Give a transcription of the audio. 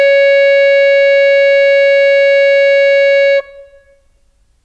(no speech)